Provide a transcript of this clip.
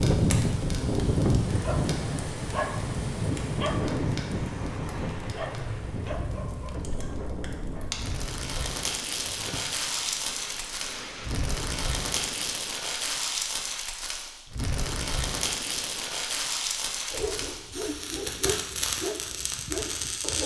(no speech)